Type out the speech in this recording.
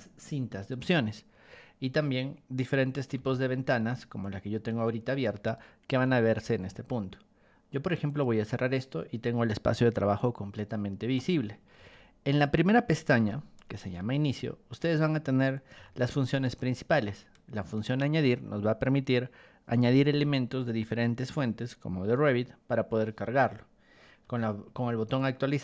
cintas de opciones. Y también diferentes tipos de ventanas, como la que yo tengo ahorita abierta, que van a verse en este punto. Yo, por ejemplo, voy a cerrar esto y tengo el espacio de trabajo completamente visible. En la primera pestaña, que se llama Inicio, ustedes van a tener las funciones principales. La función Añadir nos va a permitir añadir elementos de diferentes fuentes, como de Revit, para poder cargarlo. Con el botón Actualizar